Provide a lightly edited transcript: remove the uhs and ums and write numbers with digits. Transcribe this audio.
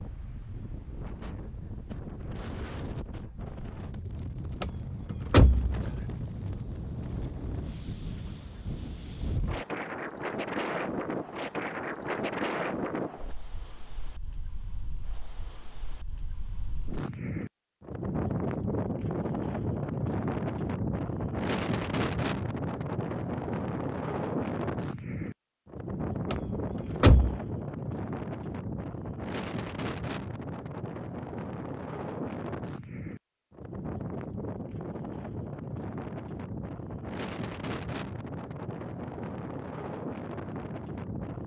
(no speech)